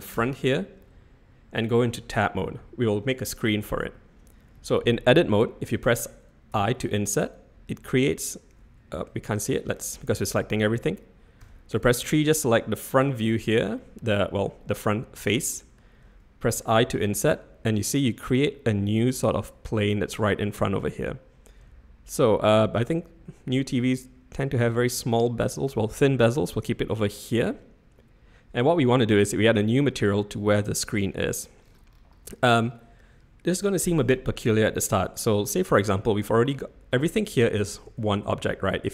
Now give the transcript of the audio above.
front here and go into tab mode. We will make a screen for it. So in edit mode, if you press I to insert, it creates, we can't see it, because we're selecting everything. So press 3, just select the front view here, the front face. Press I to insert, and you see you create a new sort of plane that's right in front over here. So I think new TVs tend to have very small bezels, well, thin bezels. We'll keep it over here. And what we want to do is we add a new material to where the screen is. This is going to seem a bit peculiar at the start. So say, for example, we've already got everything here is one object, right? If